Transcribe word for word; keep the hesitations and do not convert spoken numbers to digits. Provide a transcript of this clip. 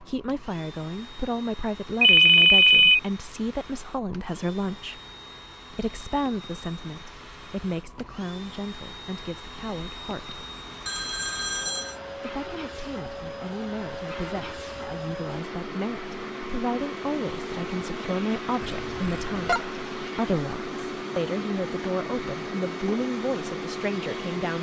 keep my fire going, put all my private letters in my bedroom, and see that Miss Holland has her lunch. It expands the sentiment. It makes the clown gentle and gives the coward heart. If I can obtain it by any merit I possess, I utilize that merit, providing always that I can secure my object in the time. Otherwise... Later he heard the door open, and the booming voice of the stranger came down